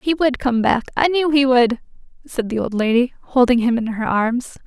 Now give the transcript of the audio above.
He would come back. I knew he would," said the old lady, holding him in her arms.